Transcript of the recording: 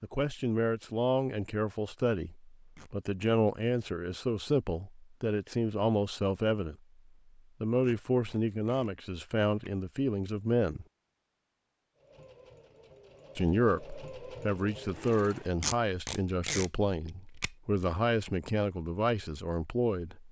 The question merits long and careful study, but the general answer is so simple that it seems almost self-evident. The motive force in economics is found in the feelings of men. In Europe, have reached the third and highest industrial plane, where the highest mechanical devices are employed